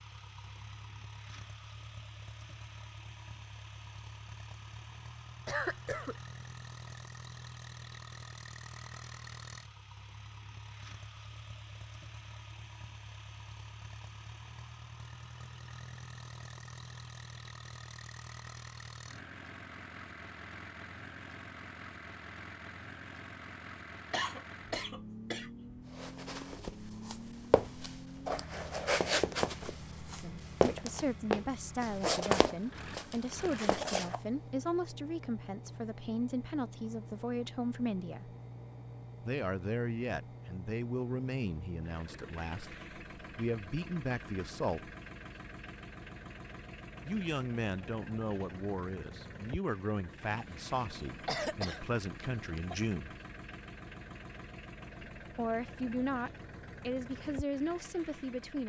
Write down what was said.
Which was served in the best style of the Dolphin, and a sojourn to the Dolphin is almost a recompense for the pains and penalties of the voyage home from India. "They are there yet, and they will remain," he announced at last. "We have beaten back the assault." "You young men don't know what war is, and you are growing fat and saucy in a pleasant country in June. Or if you do not, it is because there is no sympathy between